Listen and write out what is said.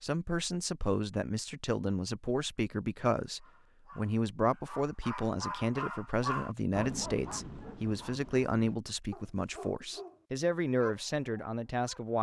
Some persons supposed that Mr. Tilden was a poor speaker because, when he was brought before the people as a candidate for President of the United States, he was physically unable to speak with much force. His every nerve centered on the task of